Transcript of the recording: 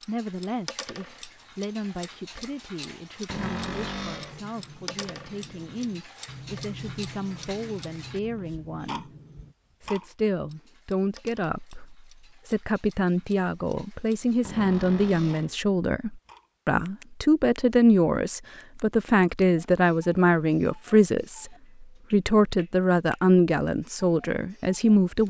Nevertheless, if led on by cupidity, it should come to wish for itself what we are taking in, if there should be some bold and daring one." "Sit still, don't get up," said Capitan Tiago, placing his hand on the young man's shoulder. "Two better than yours, but the fact is that I was admiring your frizzes," retorted the rather ungallant soldier, as he moved away.